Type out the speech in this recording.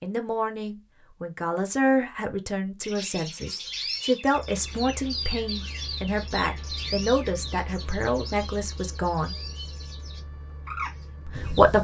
In the morning, when Gulizar had returned to her senses, she felt a smarting pain in her back and noticed that her pearl necklace was gone. "What the